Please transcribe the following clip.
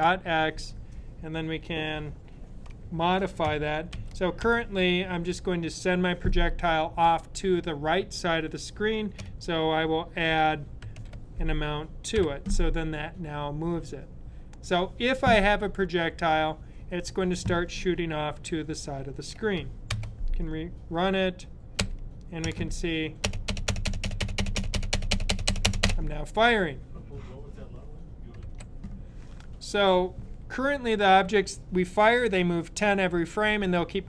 dot x, and then we can modify that. So currently I'm just going to send my projectile off to the right side of the screen, so I will add an amount to it. So then that now moves it. So if I have a projectile, it's going to start shooting off to the side of the screen. We can rerun it, and we can see I'm now firing. So currently the objects we fire, they move 10 every frame, and they'll keep